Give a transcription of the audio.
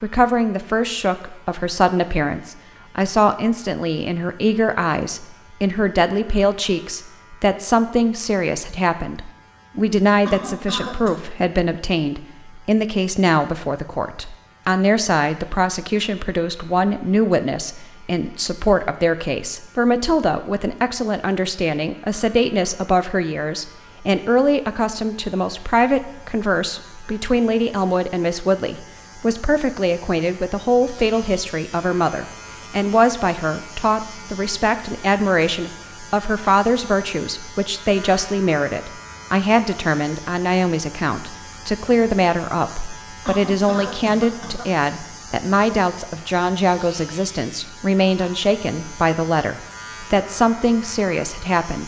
Recovering the first shock of her sudden appearance, I saw instantly in her eager eyes, in her deadly pale cheeks, that something serious had happened. We denied that sufficient proof had been obtained in the case now before the court. On their side, the prosecution produced one new witness in support of their case. For Matilda, with an excellent understanding, a sedateness above her years, and early accustomed to the most private converse between Lady Elmwood and Miss Woodley, was perfectly acquainted with the whole fatal history of her mother, and was by her taught the respect and admiration of her father's virtues which they justly merited. I had determined, on Naomi's account, to clear the matter up, but it is only candid to add that my doubts of John Jago's existence remained unshaken by the letter. That something serious had happened